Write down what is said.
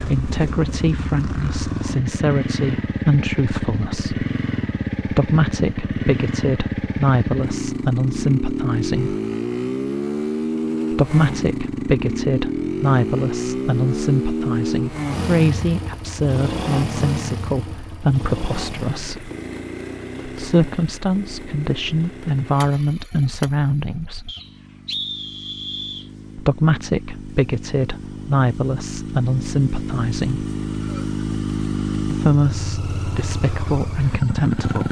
integrity, frankness, sincerity and truthfulness. Dogmatic, bigoted, libellous and unsympathising. Dogmatic, bigoted, libellous and unsympathising. Crazy, absurd, nonsensical and preposterous. Circumstance, condition, environment and surroundings. Dogmatic, bigoted, libellous and unsympathising. Infamous, despicable and contemptible.